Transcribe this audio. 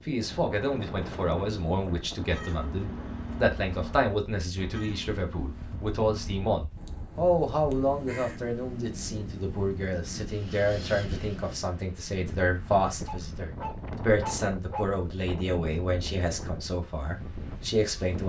Please forget only 24 hours more in which to get to London. That length of time was necessary to reach Liverpool, with all steam on. Oh, how long this afternoon did seem to the poor girl, sitting there and trying to think of something to say to their vast visitor. To bear to send the poor old lady away when she has come so far, she explained to